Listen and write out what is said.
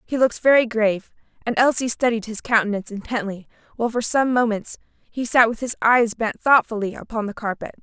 He looks very grave, and Elsie studied his countenance intently, while for some moments he sat with his eyes bent thoughtfully upon the carpet.